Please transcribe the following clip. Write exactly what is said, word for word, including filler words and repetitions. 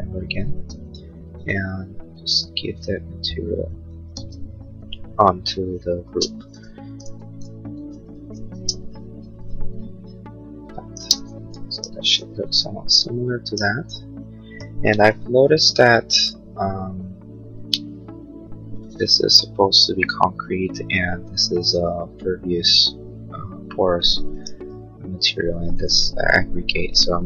camera again and just give that material onto the group. So that should look somewhat similar to that. And I've noticed that um, this is supposed to be concrete and this is a pervious uh, porous material, and this aggregate. So I'm